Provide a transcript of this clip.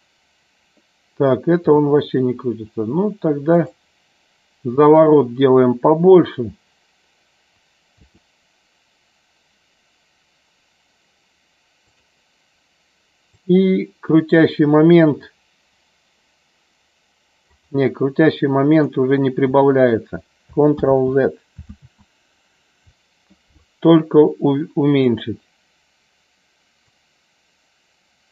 Так, это он вообще не крутится. Ну, тогда заворот делаем побольше. И крутящий момент... Не, крутящий момент уже не прибавляется. Ctrl-Z. Только уменьшить.